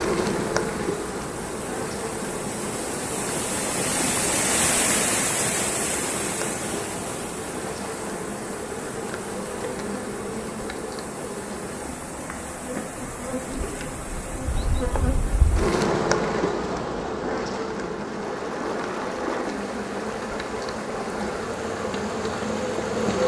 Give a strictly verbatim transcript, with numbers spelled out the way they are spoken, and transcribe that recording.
(no speech)